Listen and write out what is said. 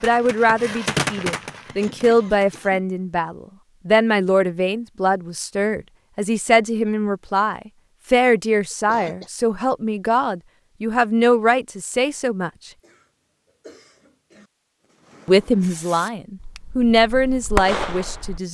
but I would rather be defeated than killed by a friend in battle." Then my Lord Yvain's blood was stirred, as he said to him in reply, "Fair dear sire, so help me God, you have no right to say so much." With him his lion, who never in his life wished to desert